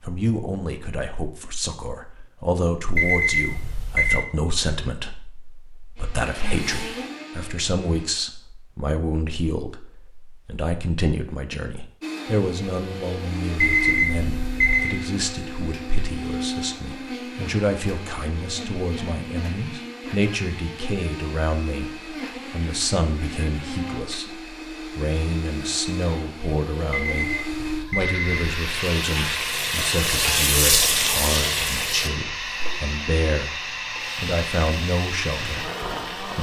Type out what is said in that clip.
From you only could I hope for succor, although towards you I felt no sentiment but that of hatred. After some weeks, my wound healed, and I continued my journey. There was none among the myriads of men that existed who would pity or assist me. And should I feel kindness towards my enemies? Nature decayed around me, and the sun became heatless. Rain and snow poured around me. Mighty rivers were frozen, the surface of the earth hard and chill and bare, and I found no shelter.